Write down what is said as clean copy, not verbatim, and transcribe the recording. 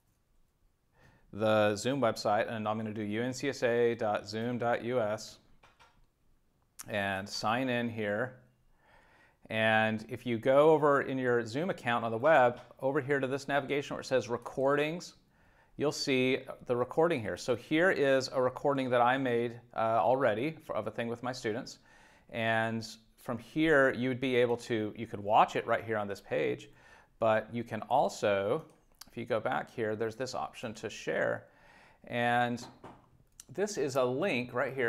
the Zoom website, and I'm going to do uncsa.zoom.us and sign in here. And if you go over in your Zoom account on the web, over here to this navigation where it says recordings, you'll see the recording here. So here is a recording that I made already of a thing with my students. And from here, you would be able to, you could watch it right here on this page, but you can also, if you go back here, there's this option to share. And this is a link right here.